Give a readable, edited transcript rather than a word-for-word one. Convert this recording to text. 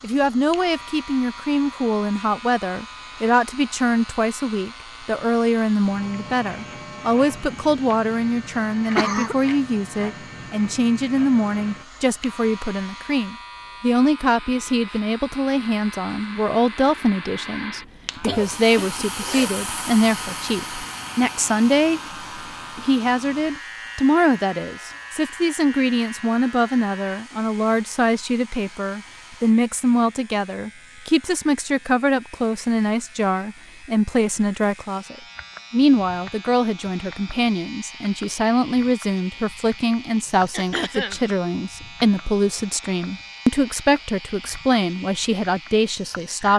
If you have no way of keeping your cream cool in hot weather, it ought to be churned twice a week, the earlier in the morning the better. Always put cold water in your churn the night before you use it, and change it in the morning just before you put in the cream. The only copies he had been able to lay hands on were old Delphin editions, because they were superseded, and therefore cheap. Next Sunday, he hazarded. Tomorrow, that is. Sift these ingredients one above another on a large-sized sheet of paper, then mix them well together. Keep this mixture covered up close in a nice jar, and place in a dry closet. Meanwhile, the girl had joined her companions, and she silently resumed her flicking and sousing of the chitterlings in the pellucid stream. To expect her to explain why she had audaciously stopped